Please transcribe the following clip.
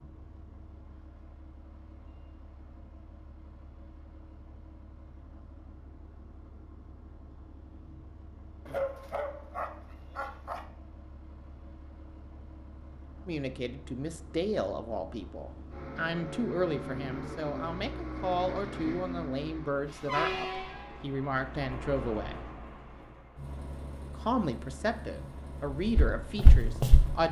Communicated to Miss Dale, of all people. I'm too early for him, so I'll make a call or two on the lame birds that are up, he remarked and drove away. Calmly perceptive, a reader of features,